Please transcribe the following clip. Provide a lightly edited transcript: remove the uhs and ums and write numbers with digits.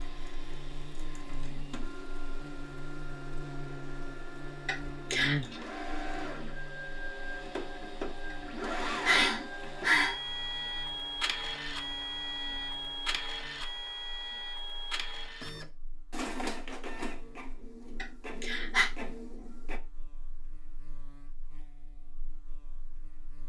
(no speech)